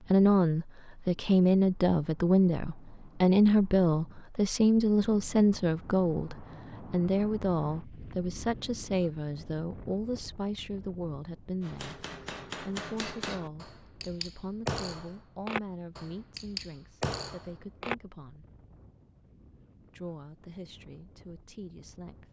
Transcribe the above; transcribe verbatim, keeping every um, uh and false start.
and anon there came in a dove at the window, and in her bill there seemed a little censer of gold, and therewithal there was such a savour as though all the spicery of the world had been there. And forthwithal there was upon the table all manner of meats and drinks that they could think upon. Draw out the history to a tedious length.